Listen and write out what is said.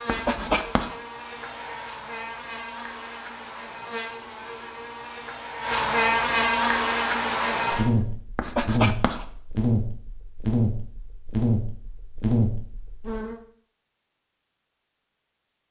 (no speech)